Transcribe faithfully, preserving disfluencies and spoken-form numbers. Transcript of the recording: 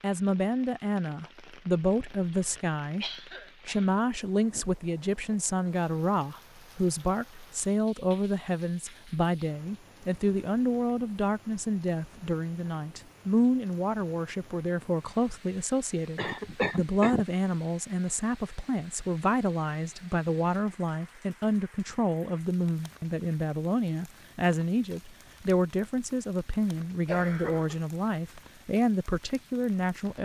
As Mabanda Anna, the boat of the sky, Shamash links with the Egyptian sun god Ra, whose bark sailed over the heavens by day and through the underworld of darkness and death during the night. Moon and water worship were therefore closely associated. The blood of animals and the sap of plants were vitalized by the water of life and under control of the moon. And that in Babylonia, as in Egypt, there were differences of opinion regarding the origin of life and the particular natural